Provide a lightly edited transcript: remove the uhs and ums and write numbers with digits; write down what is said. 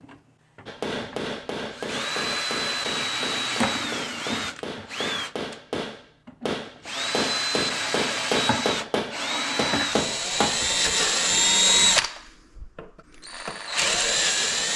(no speech)